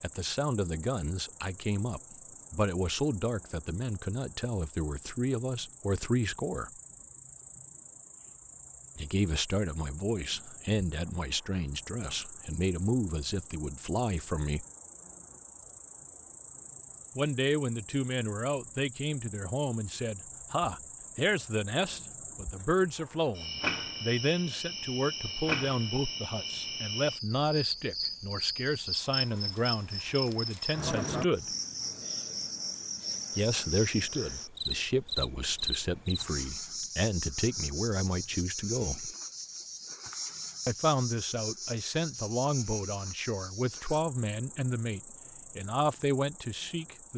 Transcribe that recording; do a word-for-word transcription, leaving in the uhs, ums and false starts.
At the sound of the guns, I came up, but it was so dark that the men could not tell if there were three of us or three score. They gave a start at my voice and at my strange dress, and made a move as if they would fly from me. One day when the two men were out, they came to their home and said, "Ha, there's the nest, but the birds are flown." They then set to work to pull down both the huts, and left not a stick, nor scarce a sign on the ground to show where the tents had stood. Yes, there she stood, the ship that was to set me free, and to take me where I might choose to go. I found this out. I sent the longboat on shore with twelve men and the mate, and off they went to seek the